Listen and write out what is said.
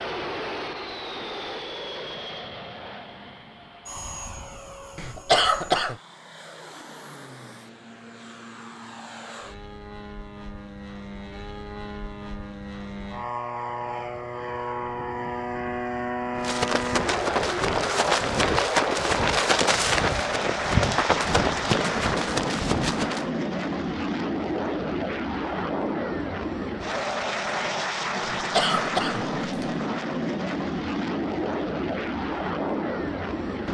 (no speech)